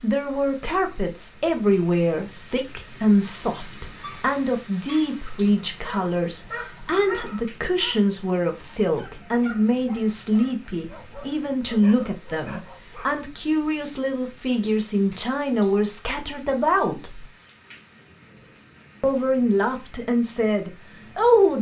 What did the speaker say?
There were carpets everywhere, thick and soft, and of deep, rich colors, and the cushions were of silk and made you sleepy even to look at them, and curious little figures in china were scattered about. Oberyn laughed and said, "Oh,